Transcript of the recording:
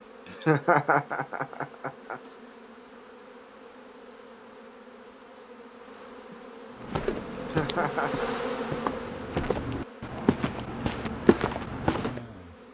(no speech)